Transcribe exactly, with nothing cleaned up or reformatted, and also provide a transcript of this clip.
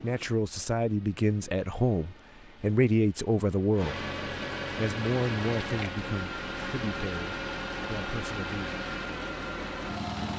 Natural society begins at home and radiates over the world, as more and more things become tributary to our personal being.